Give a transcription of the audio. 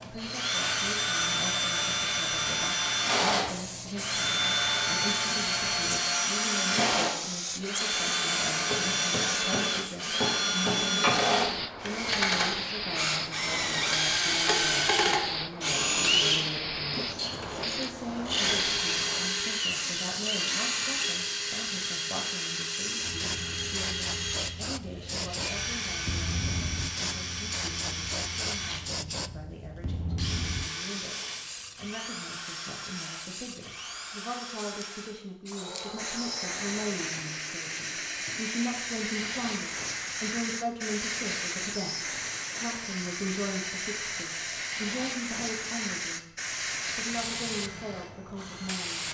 The volatile disposition of the youth did not permit her to remain in administration, and she next went into Flanders and joined the regiment of Swiss as a cadet. Captain was enjoined for 60, and here he behaved honourably, but the opportunity failed for conquered mind.